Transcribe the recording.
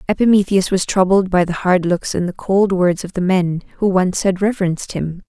Epimetheus was troubled by the hard looks and the cold words of the men who once had reverenced him.